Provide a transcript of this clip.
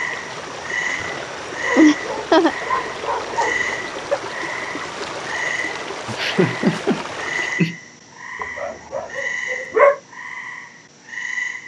(no speech)